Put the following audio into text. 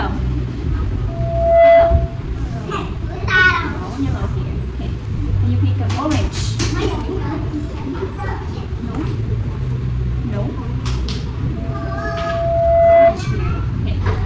(no speech)